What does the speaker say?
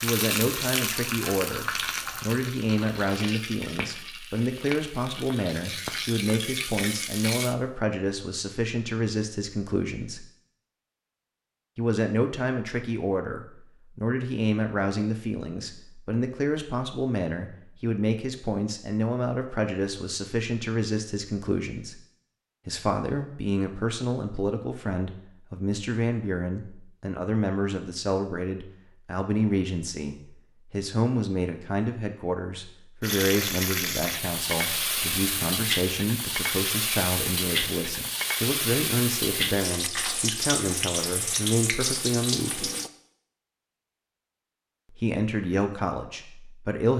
He was at no time a tricky orator, nor did he aim at rousing the feelings, but in the clearest possible manner he would make his points, and no amount of prejudice was sufficient to resist his conclusions. He was at no time a tricky orator, nor did he aim at rousing the feelings, but in the clearest possible manner he would make his points, and no amount of prejudice was sufficient to resist his conclusions. His father, being a personal and political friend of Mr. Van Buren and other members of the celebrated Albany Regency, his home was made a kind of headquarters for various members of that council, to whose conversation the precocious child enjoyed to listen. He looked very earnestly at the Baron, whose countenance, however, remained perfectly unmoved. He entered Yale College, but ill